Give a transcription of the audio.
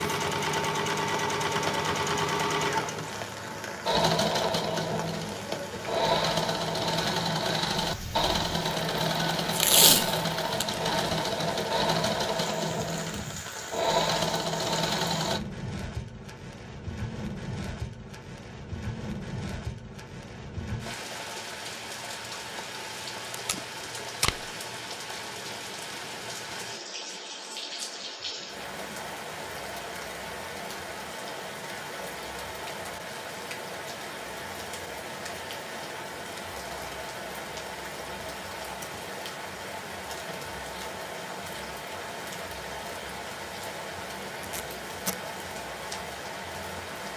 (no speech)